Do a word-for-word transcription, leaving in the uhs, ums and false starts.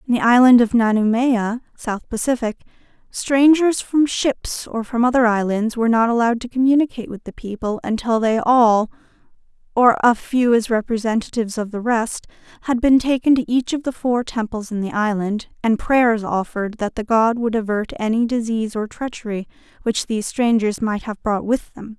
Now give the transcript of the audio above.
In the island of Nanumea, South Pacific, strangers from ships or from other islands were not allowed to communicate with the people until they all, or a few as representatives of the rest, had been taken to each of the four temples in the island, and prayers offered that the god would avert any disease or treachery which these strangers might have brought with them.